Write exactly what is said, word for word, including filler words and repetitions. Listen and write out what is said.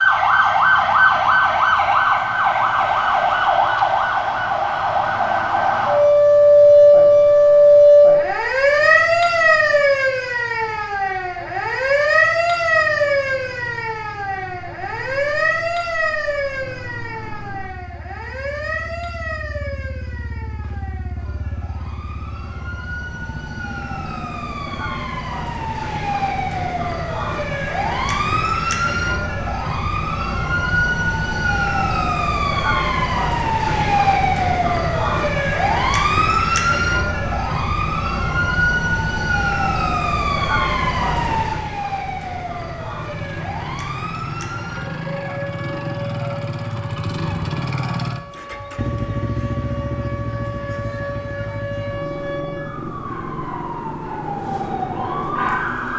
(no speech)